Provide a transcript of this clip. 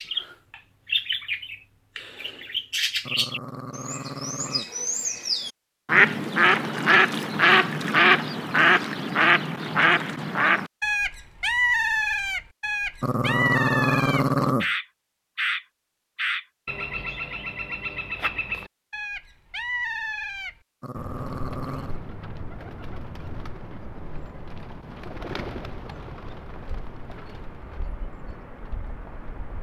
(no speech)